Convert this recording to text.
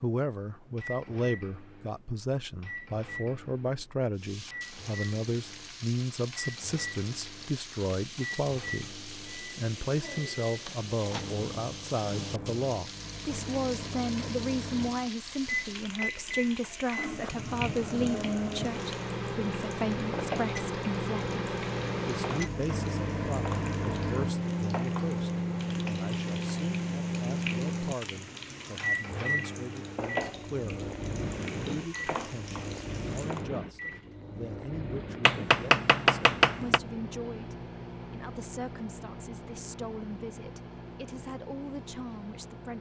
Whoever, without labor, got possession, by force or by strategy, of another's means of subsistence, destroyed equality, and placed himself above or outside of the law. This was, then, the reason why his sympathy in her extreme distress at her father's leaving the church had been so faintly expressed in his letters. This new basis of the problem was worse than the first, and I shall soon have to ask your pardon for having demonstrated things clearer and pleaded contentions more unjust than any which we have yet considered. Must have enjoyed, in other circumstances, this stolen visit. It has had all the charm which the French